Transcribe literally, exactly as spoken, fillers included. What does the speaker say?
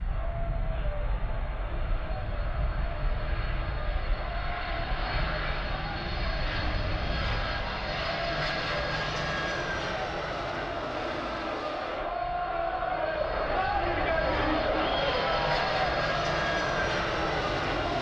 (no speech)